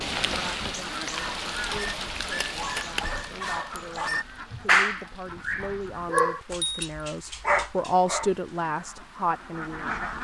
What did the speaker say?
To lead the party slowly onward towards the Narrows, where all stood at last, hot and weary.